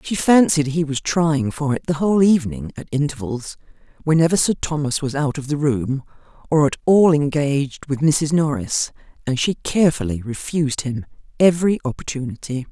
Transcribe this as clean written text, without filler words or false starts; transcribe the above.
She fancied he was trying for it the whole evening at intervals, whenever Sir Thomas was out of the room, or at all engaged with Mrs. Norris, and she carefully refused him every opportunity.